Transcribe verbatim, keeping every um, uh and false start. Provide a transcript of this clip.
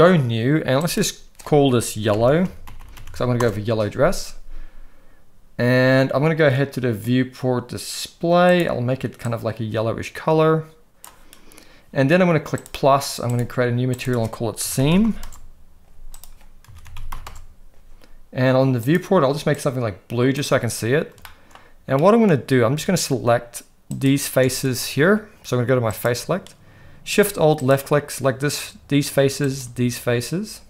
Go new, and let's just call this yellow, because I'm going to go for yellow dress. And I'm going to go ahead to the viewport display. I'll make it kind of like a yellowish color. And then I'm going to click plus. I'm going to create a new material and call it seam. And on the viewport, I'll just make something like blue just so I can see it. And what I'm going to do, I'm just going to select these faces here. So I'm going to go to my face select. Shift Alt left click, select this, these faces, these faces.